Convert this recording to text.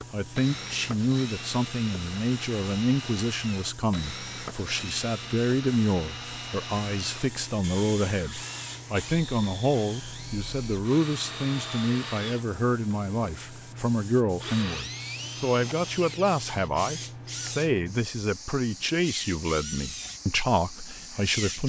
I think she knew that something in the nature of an inquisition was coming, for she sat very demure, her eyes fixed on the road ahead. "I think, on the whole, you said the rudest things to me I ever heard in my life from a girl, anyway." "So I've got you at last, have I? Say, this is a pretty chase you've led me. In talk, I should have put